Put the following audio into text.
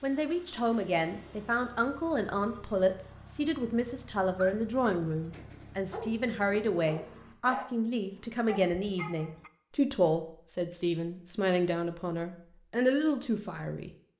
When they reached home again, they found Uncle and Aunt Pullet seated with Mrs. Tulliver in the drawing-room, and Stephen hurried away, asking leave to come again in the evening. "Too tall," said Stephen, smiling down upon her, "and a little too fiery.